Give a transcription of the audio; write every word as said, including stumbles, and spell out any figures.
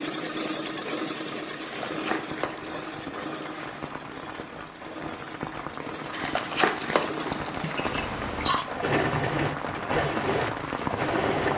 (no speech)